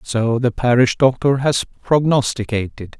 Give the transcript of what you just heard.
So the parish doctor has prognosticated